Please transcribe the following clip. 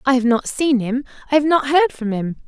I have not seen him. I have not heard from him.